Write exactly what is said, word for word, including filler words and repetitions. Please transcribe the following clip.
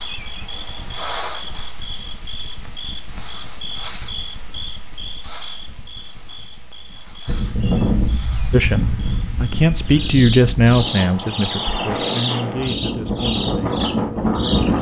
Position. I can't speak to you just now, Sam, said Mister Pickwick, seemingly engaged at this moment, saying